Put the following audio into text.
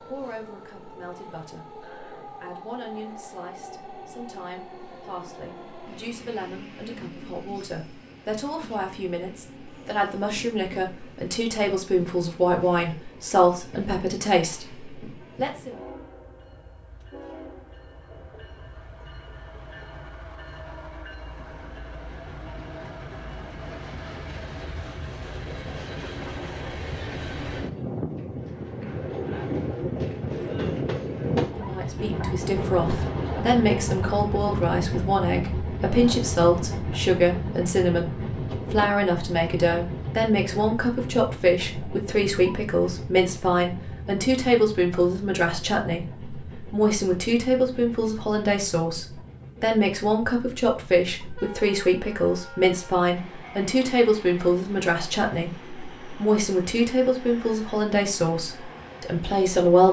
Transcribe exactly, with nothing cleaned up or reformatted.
Pour over a cup of melted butter. Add one onion sliced, some thyme, parsley, the juice of a lemon and a cup of hot water. Let all fry a few minutes, then add the mushroom liquor and two tablespoonfuls of white wine, salt and pepper to taste. Let simmer. Whites beaten to a stiff froth. Then mix some cold boiled rice with one egg, a pinch of salt, sugar and cinnamon. Flour enough to make a dough. Then mix one cup of chopped fish with three sweet pickles, minced fine, and two tablespoonfuls of Madras chutney. Moisten with two tablespoonfuls of hollandaise sauce. Then mix one cup of chopped fish with three sweet pickles, minced fine, and two tablespoonfuls of Madras chutney. Moisten with two tablespoonfuls of hollandaise sauce and place on a well